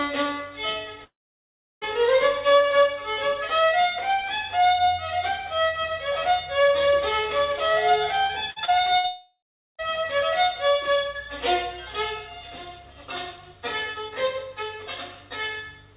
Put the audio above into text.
(no speech)